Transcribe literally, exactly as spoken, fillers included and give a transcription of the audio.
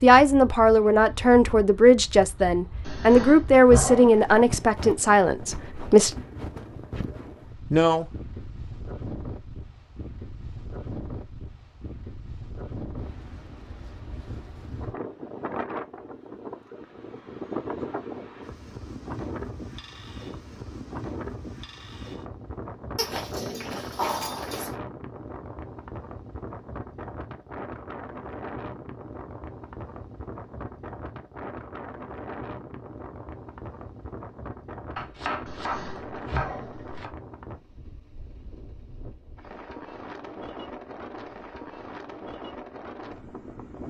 The eyes in the parlor were not turned toward the bridge just then, and the group there was sitting in unexpectant silence. Miss... No.